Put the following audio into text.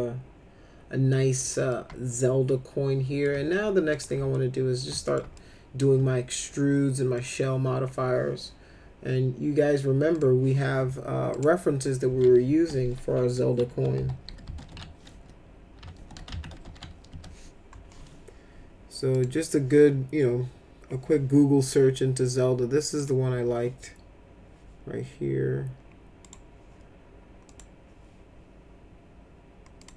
a nice Zelda coin here. And now the next thing I want to do is just start doing my extrudes and my shell modifiers. And you guys remember we have references that we were using for our Zelda coin. So just a good, a quick Google search into Zelda. This is the one I liked right here.